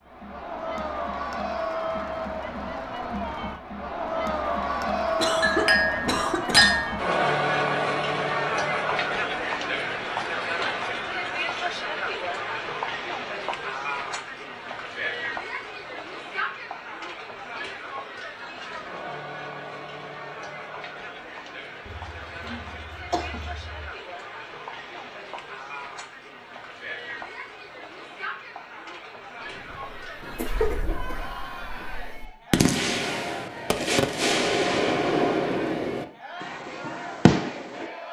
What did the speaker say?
(no speech)